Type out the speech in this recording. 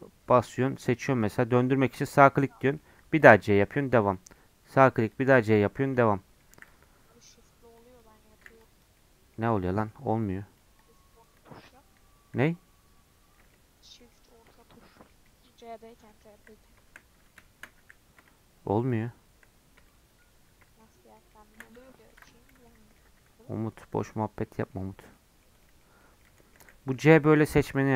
basıyorsun, seçiyorsun mesela. Döndürmek için sağ klik diyorsun. Bir daha C yapıyorsun, devam. Sağ klik, bir daha C yapıyorsun, devam. Ne oluyor lan? Olmuyor. Ne? Olmuyor. Umut boş muhabbet yapma Umut. Bu C böyle seçmeni